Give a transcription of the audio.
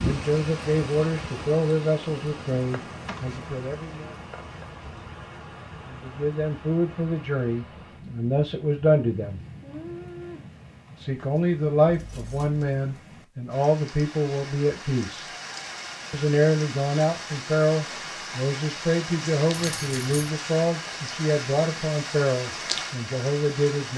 Joseph gave orders to fill their vessels with grain and to put every man and to give them food for the journey, and thus it was done to them. Seek only the life of one man, and all the people will be at peace. Moses and Aaron had gone out from Pharaoh. Moses prayed to Jehovah to remove the frog which he had brought upon Pharaoh, and Jehovah did as